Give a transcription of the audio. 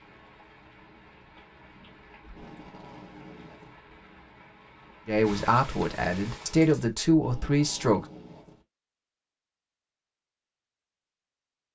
Jay was afterward added instead of the 2 or 3 strokes